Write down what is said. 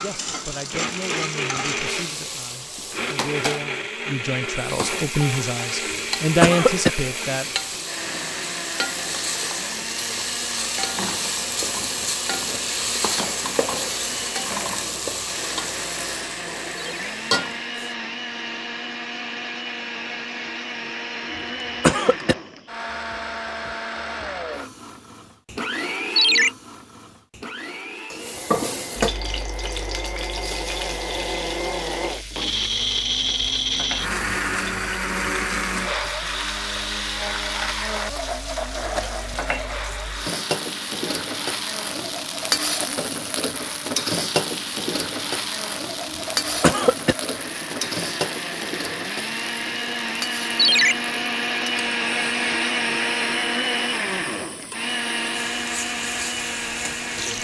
Yes, but I don't know when the movie proceeds and will rejoin Traddles, opening his eyes. And I anticipate that